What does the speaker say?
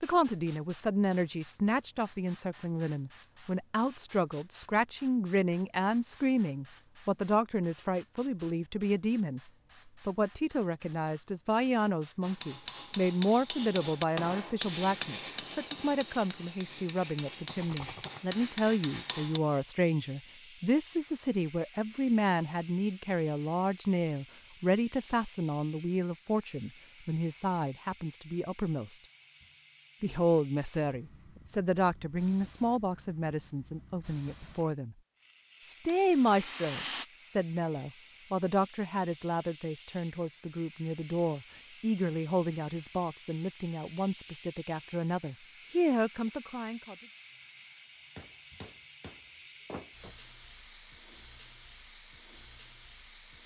The contadina with sudden energy snatched off the encircling linen, when out struggled, scratching, grinning, and screaming, what the doctor in his fright fully believed to be a demon, but what Tito recognized as Vaiano's monkey, made more formidable by an artificial blackness, such as might have come from hasty rubbing up the chimney. Let me tell you, though you are a stranger, this is the city where every man had need carry a large nail ready to fasten on the wheel of fortune when his side happens to be uppermost. "Behold, Messeri," said the doctor, bringing a small box of medicines and opening it before them. "Stay, Maestro," said Nello, while the doctor had his lathered face turned towards the group near the door, eagerly holding out his box and lifting out one specific after another. "Here comes the crying cottage."